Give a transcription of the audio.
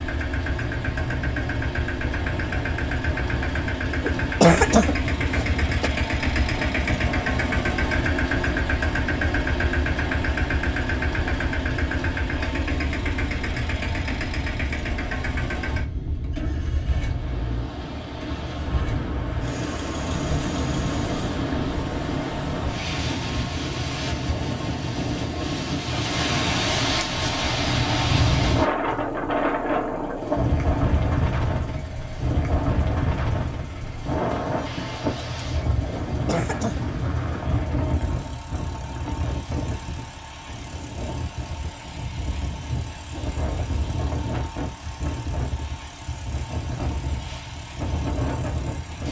(no speech)